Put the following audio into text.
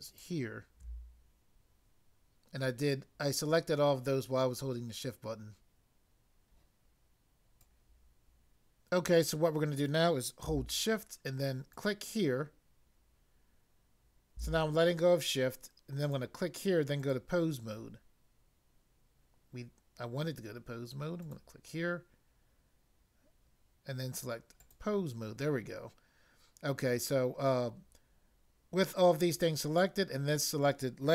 here. And I selected all of those while I was holding the shift button. Okay, so what we're going to do now is hold shift and then click here. So now I'm letting go of shift, and then I'm going to click here, then go to pose mode. I wanted to go to pose mode. I'm going to click here and then select pose mode. There we go. Okay, so with all of these things selected and this selected